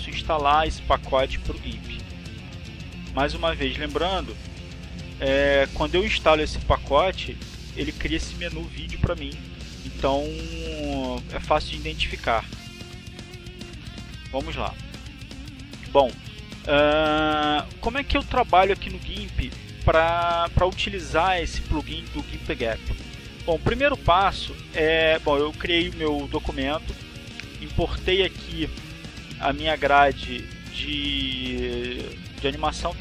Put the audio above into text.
instalar esse pacote para o IP. Mais uma vez, lembrando, quando eu instalo esse pacote, ele cria esse menu vídeo para mim, então é fácil de identificar. Vamos lá. Bom, como é que eu trabalho aqui no GIMP para utilizar esse plugin do GimpGap? Bom, o primeiro passo eu criei o meu documento, importei aqui a minha grade de animação